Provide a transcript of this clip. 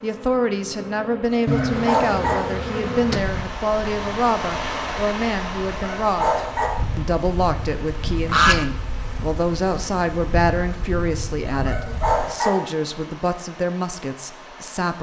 The authorities had never been able to make out whether he had been there in the quality of a robber or a man who had been robbed. He double-locked it with key and chain, while those outside were battering furiously at it. The soldiers with the butts of their muskets, the sappers